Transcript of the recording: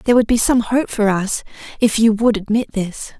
There would be some hope for us if you would admit this.